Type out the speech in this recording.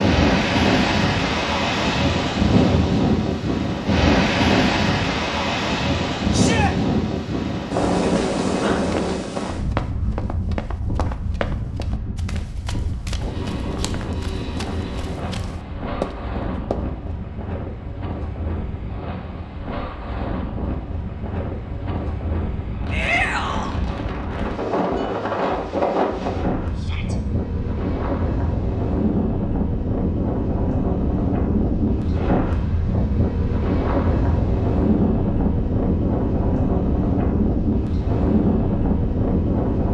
(no speech)